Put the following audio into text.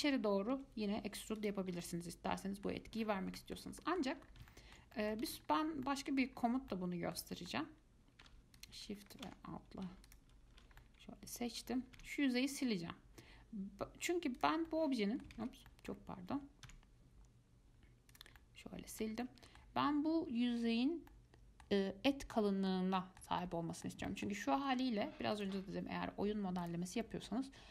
içeri doğru yine extrude yapabilirsiniz isterseniz, bu etkiyi vermek istiyorsanız. Ancak ben başka bir komutla bunu göstereceğim. Shift ve Alt'la şöyle seçtim. Şu yüzeyi sileceğim. Çünkü ben bu objenin, şöyle sildim. Ben bu yüzeyin et kalınlığına sahip olmasını istiyorum. Çünkü şu haliyle biraz önce dedim, eğer oyun modellemesi yapıyorsanız